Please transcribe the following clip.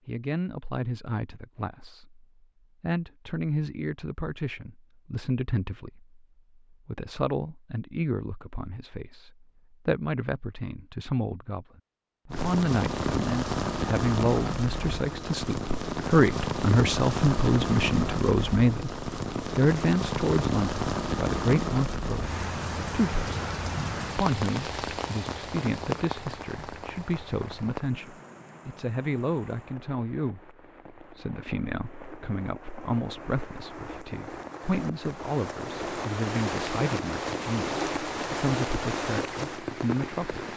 He again applied his eye to the glass, and, turning his ear to the partition, listened attentively, with a subtle and eager look upon his face, that might have appertained to some old goblin. On the night when Launcelot, having lulled Mr. Sikes to sleep, hurried on her self-imposed mission to Rose Maylie, there advanced towards London, by the Great North Road, 2 persons, upon whom it is expedient that this history should bestow some attention. "It's a heavy load, I can tell you," said the female, coming up almost breathless with fatigue. Acquaintance of Oliver's, exhibiting decided marks of genius, becomes a public character in the metropolis.